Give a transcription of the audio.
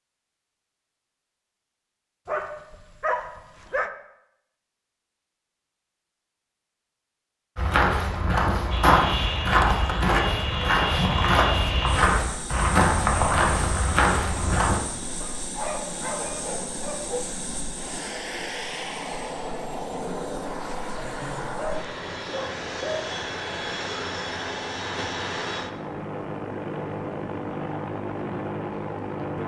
(no speech)